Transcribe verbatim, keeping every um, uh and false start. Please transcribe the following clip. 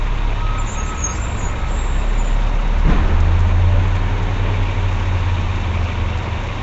(no speech)